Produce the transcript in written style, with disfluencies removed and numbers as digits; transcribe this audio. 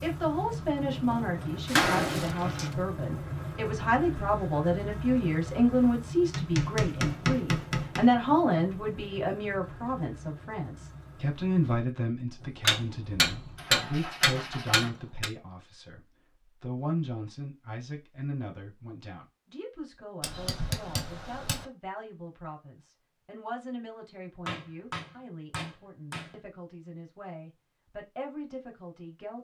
If the whole Spanish monarchy should pass to the House of Bourbon, it was highly probable that in a few years England would cease to be great and free, and that Holland would be a mere province of France. Captain invited them into the cabin to dinner, but Booth chose to dine with the petty officer. Though one Johnson, Isaac, and another went down. Guipúzcoa, though small, was doubtless a valuable province, and was in a military point of view highly important. Difficulties in his way, but every difficulty